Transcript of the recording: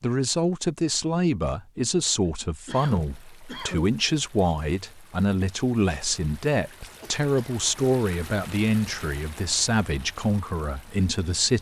The result of this labour is a sort of funnel, 2 inches wide and a little less in depth. Terrible story about the entry of this savage conqueror into the city.